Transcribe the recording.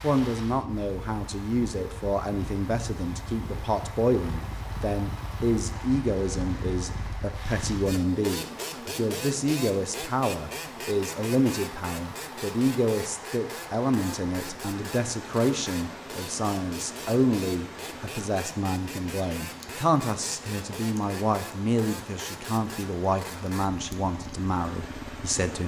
one does not know how to use it for anything better than to keep the pot boiling, then his egoism is a petty one indeed. Because this egoist power is a limited power, but the egoistic element in it and the desecration of science only a possessed man can blame. I can't ask her to be my wife merely because she can't be the wife of the man she wanted to marry, he said to